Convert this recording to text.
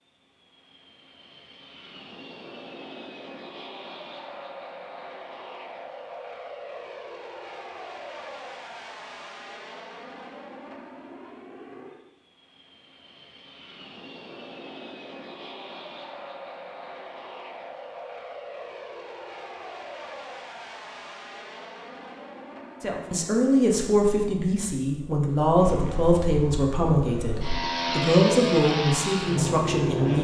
As early as 450 BC, when the laws of the 12 Tables were promulgated, the girls of Rome received instruction in